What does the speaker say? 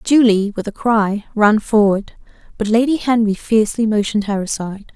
Julie, with a cry, ran forward, but Lady Henry fiercely motioned her aside.